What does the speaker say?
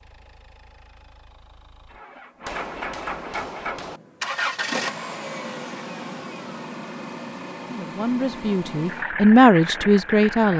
wondrous beauty in marriage to his great ally.